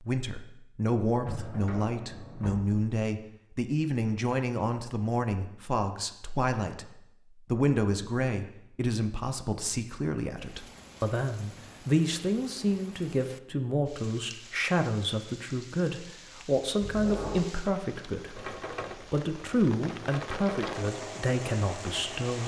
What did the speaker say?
Winter. No warmth, no light, no noonday. The evening joining on to the morning, fogs, twilight. The window is grey. It is impossible to see clearly at it. But then, these things seem to give to mortals shadows of the true good, or some kind of imperfect good. But the true and perfect good they cannot bestow.